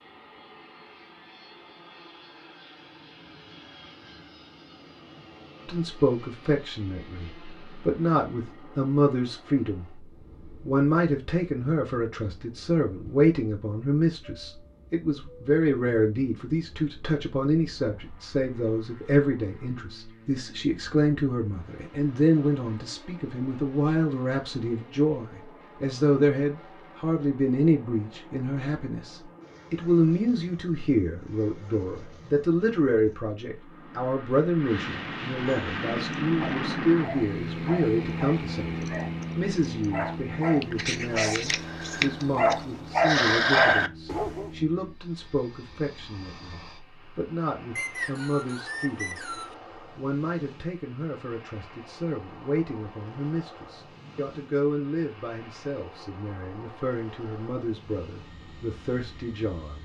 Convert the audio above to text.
and spoke affectionately, but not with a mother's freedom. One might have taken her for a trusted servant, waiting upon her mistress. It was very rare indeed for these two to touch upon any subject save those of everyday interest. This she exclaimed to her mother, and then went on to speak of him with a wild rhapsody of joy, as though there had hardly been any breach in her happiness. "It will amuse you to hear," wrote Dora, "that the literary project our brother mentioned in a letter whilst you were still here is really to come to something. Mrs. Hughes behaved with the narrator was marked with singular diffidence. She looked and spoke affectionately, but not with a mother's freedom. One might have taken her for a trusted servant, waiting upon her mistress. He ought to go and live by himself," said Marian, referring to her mother's brother, the thirsty John.